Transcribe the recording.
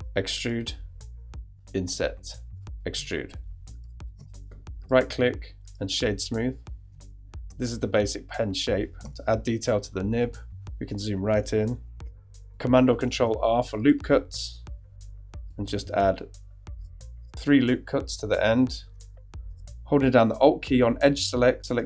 extrude, inset, extrude. Right click and shade smooth. This is the basic pen shape. To add detail to the nib, we can zoom right in. Command or Control R for loop cuts, and just add 3 loop cuts to the end. Holding down the Alt key on edge select